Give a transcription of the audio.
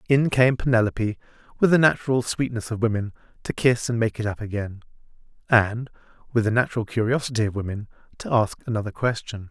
In came Penelope, with the natural sweetness of women, to kiss and make it up again, and, with the natural curiosity of women, to ask another question.